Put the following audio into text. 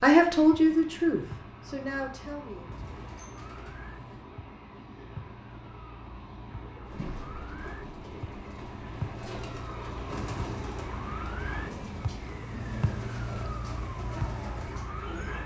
I have told you the truth, so now tell me.